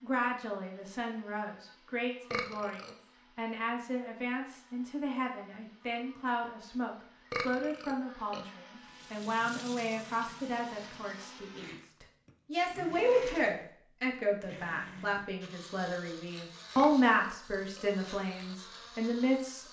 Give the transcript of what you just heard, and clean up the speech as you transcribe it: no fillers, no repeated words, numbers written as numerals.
Gradually the sun rose, great and glorious, and as it advanced into the heaven a thin cloud of smoke floated from the palm tree and wound away across the desert towards the east. "Yes, away with her!" echoed the Bat, flapping his leathery wings. The whole mass burst into flames. In the midst